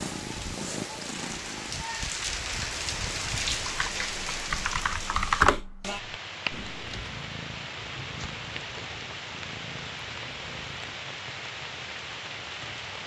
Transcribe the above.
(no speech)